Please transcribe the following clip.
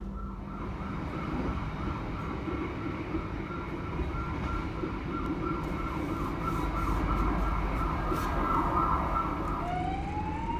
(no speech)